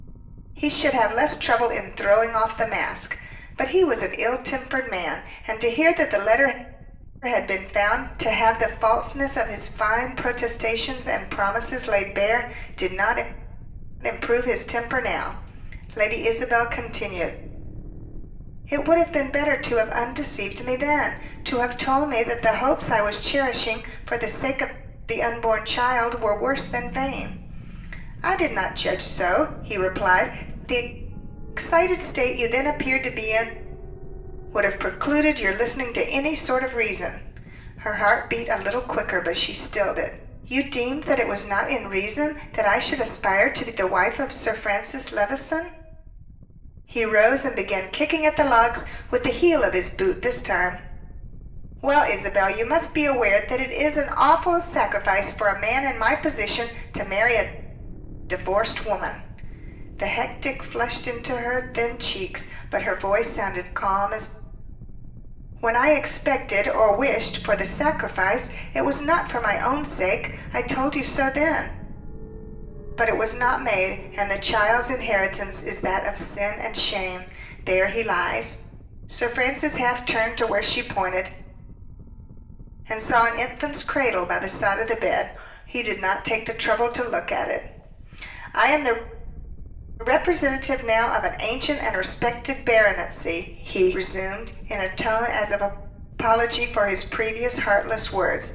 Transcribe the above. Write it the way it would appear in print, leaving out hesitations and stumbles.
He should have less trouble in throwing off the mask. But he was an ill-tempered man, and to hear that the letter had been found to have the falseness of his fine protestations and promises laid bare did not improve his temper now. Lady Isabel continued. It would have been better to have undeceived me then, to have told me that the hopes I was cherishing for the sake of the unborn child were worse than vain. I did not judge so, he replied. The excited state you then appeared to be in would have precluded your listening to any sort of reason. Her heart beat a little quicker, but she stilled it. You deemed that it was not in reason that I should aspire to be the wife of Sir Francis Levison? He rose and began kicking at the logs with the heel of his boot this time. Well, Isabel, you must be aware that it is an awful sacrifice for a man in my position to marry a divorced woman. The hectic flushed into her thin cheeks, but her voice sounded calm as when I expected or wished for the sacrifice, it was not for my own sake. I told you so then. But it was not made, and the child's inheritance is that of sin and shame. There he lies. Sir Francis half turned to where she pointed, and saw an infant's cradle by the side of the bed. He did not take the trouble to look at it. I am the representative now of an ancient and respected baronetcy, he resumed, in a tone as of apology for his previous heartless words.